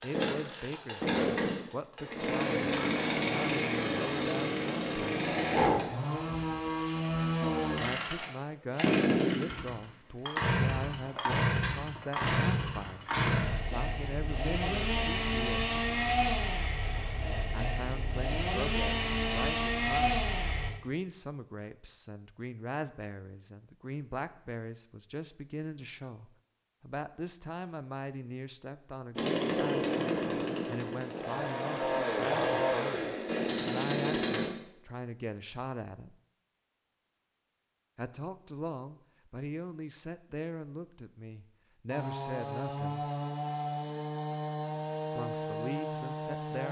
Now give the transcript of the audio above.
It was Baker. What took longer? Finding your road out of I took my guide and slipped off toward where I had run across that campfire, stopping every minute to speak to it. I found plenty progress, right in time. Green summer grapes and green raspberries, and the green blackberries was just beginning to show. About this time I mighty near stepped on a good-sized snake, and it went sliding off to the grass in front of me, and I after it, trying to get a shot at it. I talked along, but he only sat there and looked at me, never said nothing. Amongst the leaves and sat there